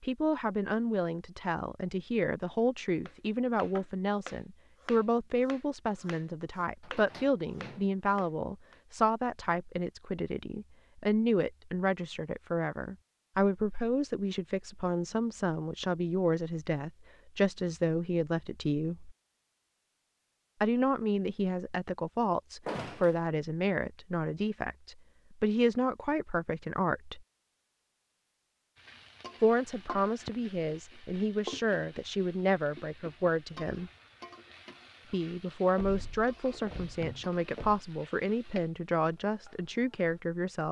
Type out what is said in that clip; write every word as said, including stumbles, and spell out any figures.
People have been unwilling to tell and to hear the whole truth even about Wolfe and Nelson, who were both favorable specimens of the type. But Fielding, the infallible, saw that type in its quiddity, and knew it and registered it forever. I would propose that we should fix upon some sum which shall be yours at his death, just as though he had left it to you. I do not mean that he has ethical faults, for that is a merit, not a defect, but he is not quite perfect in art. Florence had promised to be his, and he was sure that she would never break her word to him. He, before a most dreadful circumstance shall make it possible for any pen to draw a just and true character of yourself,